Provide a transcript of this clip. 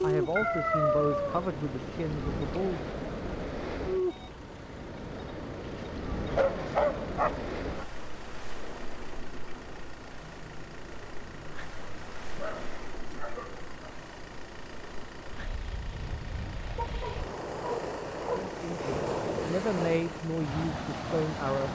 I have also seen bows covered with the skins of the bulls. Never made nor used the stone arrow.